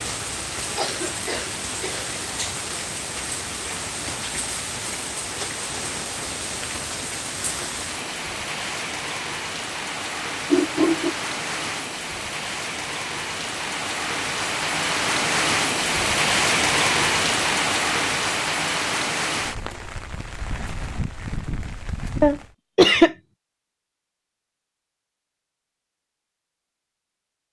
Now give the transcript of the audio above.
(no speech)